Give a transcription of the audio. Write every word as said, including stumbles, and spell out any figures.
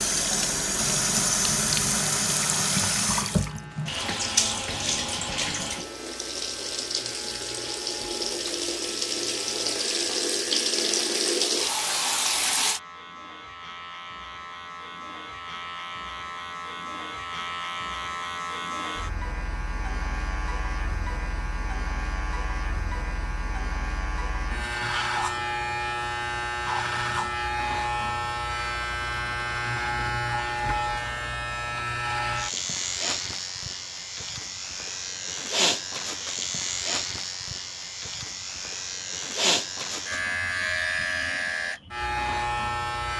(no speech)